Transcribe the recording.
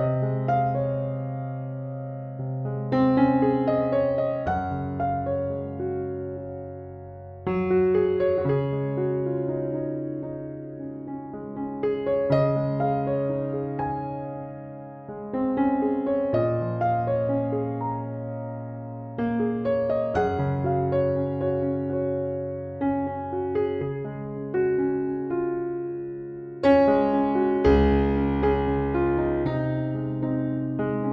(no speech)